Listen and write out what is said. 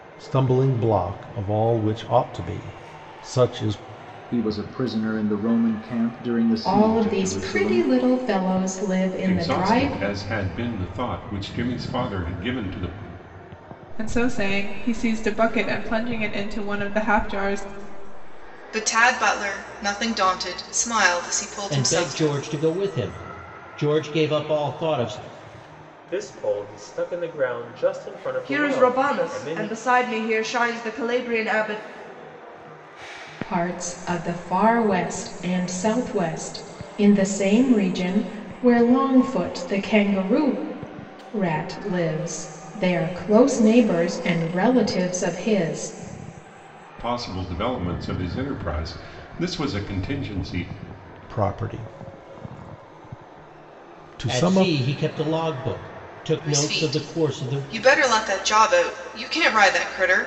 stumbling block of all which ought to be. Such is. He was a prisoner in the Roman camp during the siege. All of these pretty little fellows live in the dry. As had been the thought which Jimmy's father had given to the. And so saying, he seized a bucket and plunging it into one of the half jars. But Tad Butler, nothing daunted, smiled as he pulled himself. And begged George to go with him. George gave up all thought of. This pole he stuck in the ground just in front of the well. Here is Robanus, and beside me here shines the Calabrian abbot. Parts of the far west and southwest, in the same region where Longfoot the kangaroo rat lives. They are close neighbors and relatives of his. Possible developments of his enterprise. This was a contingency. Property. At sea, he kept a logbook, took notes of the course of the. You better let that job out. You can't ride that critter.